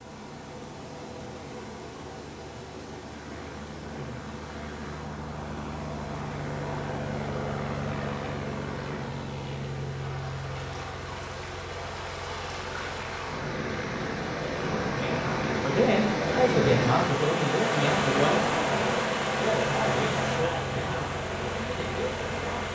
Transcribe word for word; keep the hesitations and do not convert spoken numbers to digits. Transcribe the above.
But then, I also get muscle for looking good, you know, as well. Yeah, that's right. Being a strong, fit person, it really feels like a lot.